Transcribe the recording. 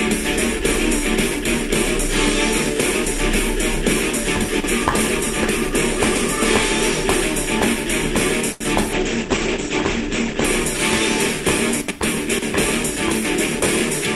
(no speech)